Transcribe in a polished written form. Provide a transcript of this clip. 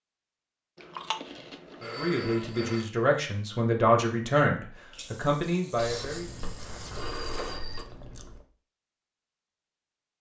Hurriedly to the Jews' directions when the Dodger returned, accompanied by a very